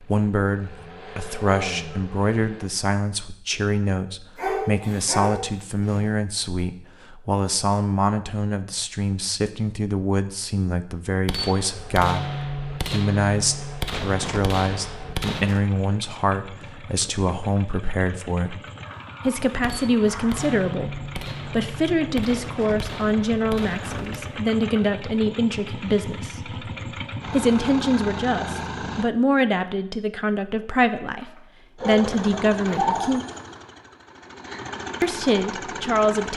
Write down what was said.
One bird, a thrush, embroidered the silence with cheery notes, making the solitude familiar and sweet, while the solemn monotone of the stream sifting through the woods seemed like the very voice of God, humanized, terrestrialized, and entering one's heart as to a home prepared for it. His capacity was considerable, but fitter to discourse on general maxims than to conduct any intricate business. His intentions were just, but more adapted to the conduct of private life than to the government of kings. First hint Charles obtained